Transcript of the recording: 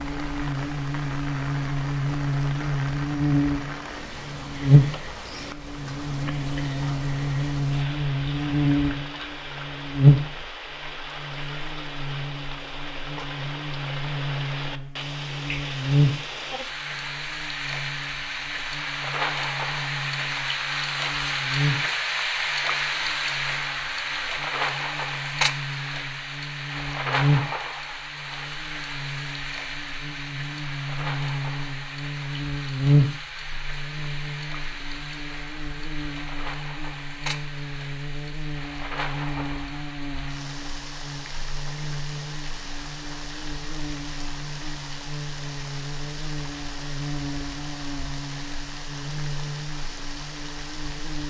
(no speech)